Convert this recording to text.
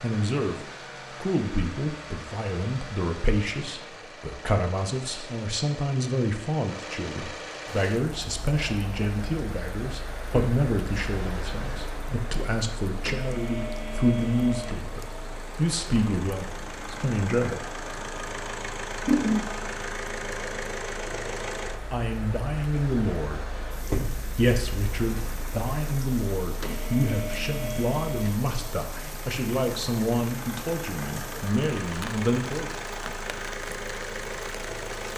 And observe. Cruel people, the violent, the rapacious, the Karamazovs, are sometimes very fond of children. Beggars, especially genteel beggars, ought never to show themselves, but to ask for charity through the newspaper. You speak well. Stranger. I am dying in the Lord. Yes, Richard, dying in the Lord. You have shed blood and must die. I should like someone to torture me, marry me, and then kill me.